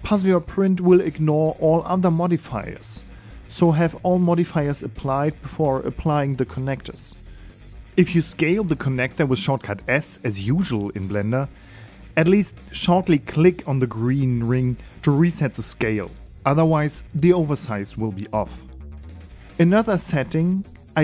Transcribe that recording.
Password print will ignore all other modifiers, so have all modifiers applied before applying the connectors. If you scale the connector with shortcut S as usual in Blender, at least shortly click on the green ring to reset the scale, otherwise the oversize will be off. Another setting